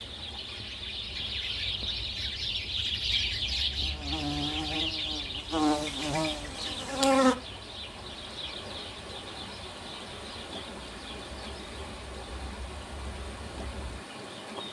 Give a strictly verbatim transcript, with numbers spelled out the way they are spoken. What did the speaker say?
(no speech)